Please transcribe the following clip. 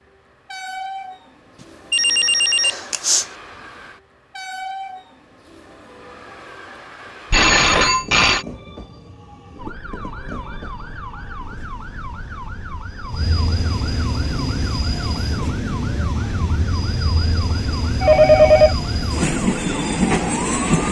(no speech)